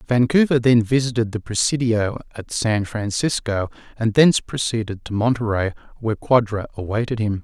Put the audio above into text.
Vancouver then visited the Presidio at San Francisco and thence proceeded to Monterey, where Quadra awaited him.